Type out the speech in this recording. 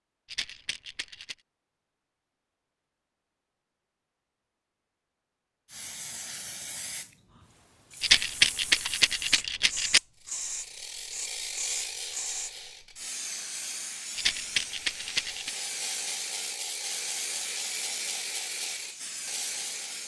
(no speech)